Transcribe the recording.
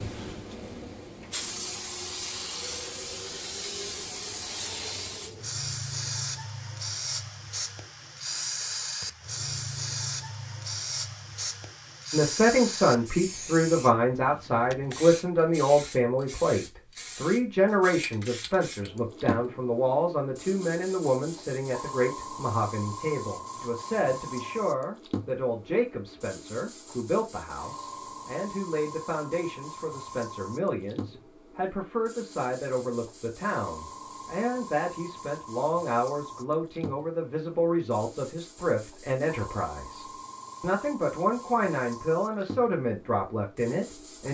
The setting sun peeked through the vines outside and glistened on the old family plate. 3 generations of Spencers looked down from the walls on the 2 men and the woman sitting at the great mahogany table. It was said, to be sure, that old Jacob Spencer, who built the house, and who laid the foundations for the Spencer millions, had preferred the side that overlooked the town, and that he spent long hours gloating over the visible results of his thrift and enterprise. Nothing but 1 quinine pill and a soda mint drop left in it, and